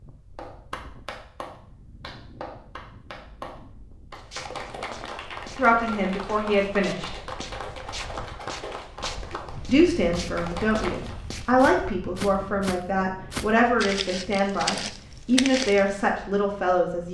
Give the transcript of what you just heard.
Interrupted him before he had finished. Do stands firm, don't you? I like people who are firm like that, whatever it is they stand by, even if they are such little fellows as you.